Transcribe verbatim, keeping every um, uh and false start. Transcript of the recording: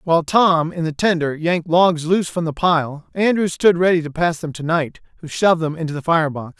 While Tom, in the tender, yanked logs loose from the pile, Andrew stood ready to pass them to Knight, who shoved them into the firebox.